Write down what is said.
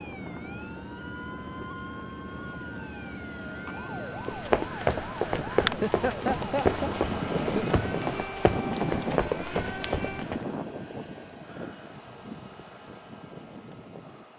(no speech)